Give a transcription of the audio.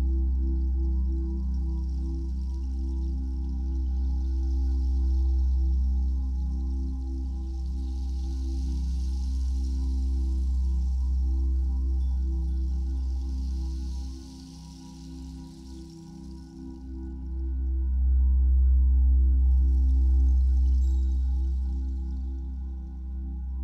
(no speech)